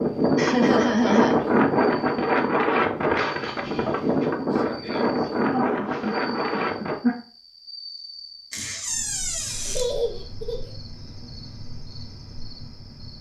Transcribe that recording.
(no speech)